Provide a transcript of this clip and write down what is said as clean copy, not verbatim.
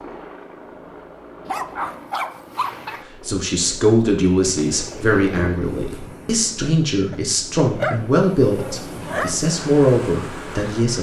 So she scolded Ulysses very angrily. "This stranger is strong and well built. He says moreover that he is a